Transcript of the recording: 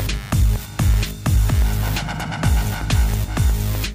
(no speech)